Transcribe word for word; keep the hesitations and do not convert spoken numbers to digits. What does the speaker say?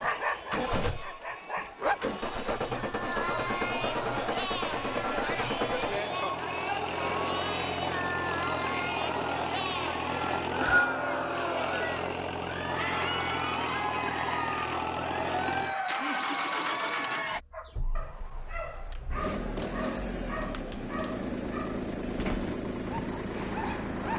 (no speech)